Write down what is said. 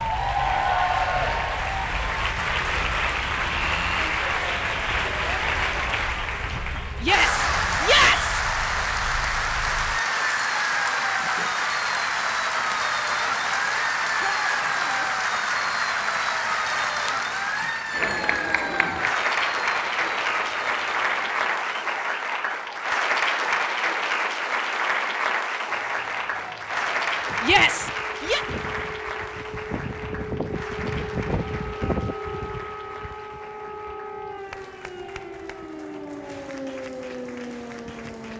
Yes! Yes! Yes! Yes!